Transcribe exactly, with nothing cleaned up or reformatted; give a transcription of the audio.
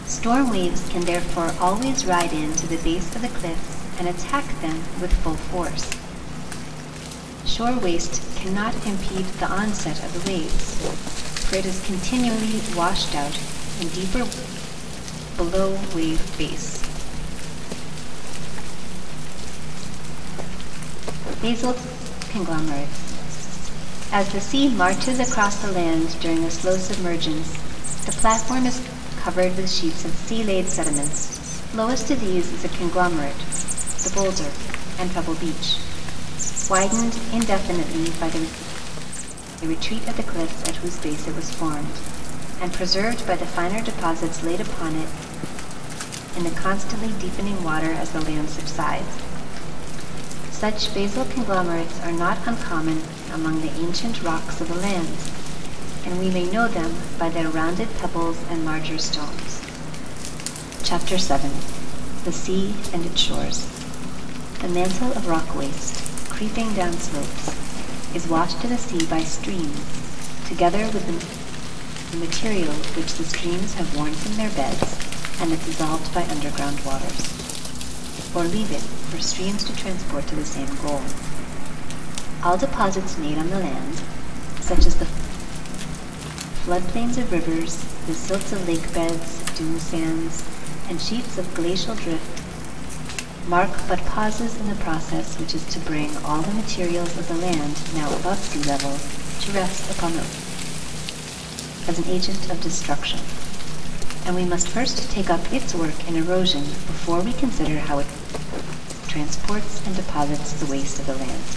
Storm waves can therefore always ride in to the base of the cliffs and attack them with full force. Shore waste cannot impede the onset of the waves, for it is continually washed out in deeper below wave base. Basalt conglomerates. As the sea marches across the land during a slow submergence, the platform is covered with sheets of sea-laid sediments. Lowest of these is a conglomerate, the boulder and pebble beach, widened indefinitely by the, the retreat of the cliffs at whose base it was formed, and preserved by the finer deposits laid upon it in the constantly deepening water as the land subsides. Such basalt conglomerates are not uncommon among the ancient rocks of the lands, and we may know them by their rounded pebbles and larger stones. Chapter seven. The Sea and its Shores. The mantle of rock waste, creeping down slopes, is washed to the sea by streams, together with the material which the streams have worn from their beds and is dissolved by underground waters, or leave it for streams to transport to the same goal. All deposits made on the land, such as the floodplains of rivers, the silts of lake beds, dune sands, and sheets of glacial drift, mark but pauses in the process which is to bring all the materials of the land now above sea level to rest upon the earth as an agent of destruction. And we must first take up its work in erosion before we consider how it transports and deposits the waste of the land.